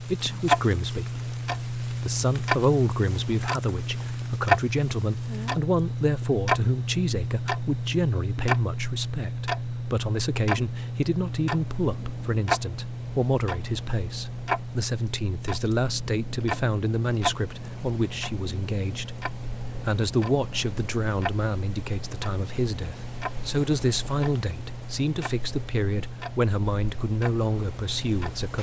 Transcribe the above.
It was Grimsby, the son of old Grimsby of Hatherwich, a country gentleman, and one, therefore, to whom Cheesacre would generally pay much respect. But on this occasion he did not even pull up for an instant, or moderate his pace. The 17th is the last date to be found in the manuscript on which he was engaged, and as the watch of the drowned man indicates the time of his death, so does this final date seem to fix the period when her mind could no longer pursue its accustomed